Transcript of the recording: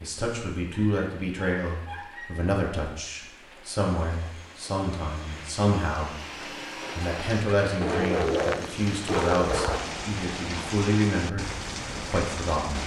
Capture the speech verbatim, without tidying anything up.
His touch would be too like the betrayal of another touch, somewhere, sometime, somehow, in that tantalizing dream that refused to allow itself either to be fully remembered or quite forgotten.